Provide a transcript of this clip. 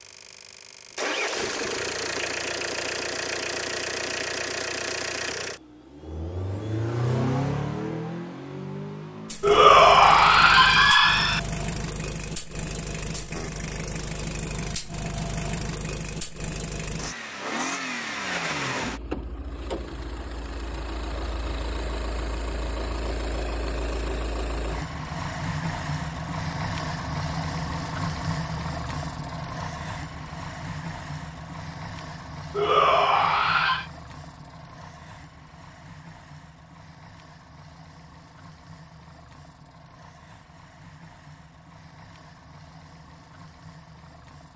(no speech)